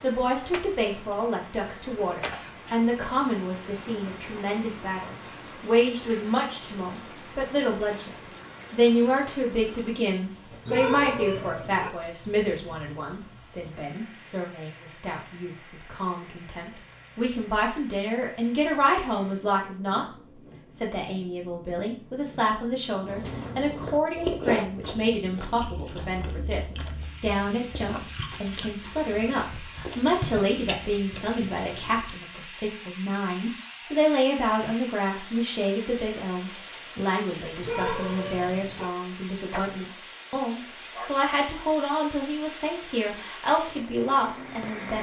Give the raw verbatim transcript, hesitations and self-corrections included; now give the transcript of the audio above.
The boys took to baseball like ducks to water, and the Common was the scene of tremendous battles, waged with much tumult, but little bloodshed. "They knew our two big to begin, but it might do for a fat boy if Smithers wanted one," said Ben, surveying the stout youth with calm contempt. "We can buy some dinner and get a ride home as like as not," said that amiable Billy, with a slap on the shoulder and a cordial grin which made it impossible for Ben to resist. Down it jumped and came fluttering up, much elated at being summoned by the captain of the Sacred Nine. So they lay about on the grass in the shade of the big elm, languidly discussing their various wrongs and disappointments. "So I had to hold on till he was safe here, else he'd be lost," and then Ben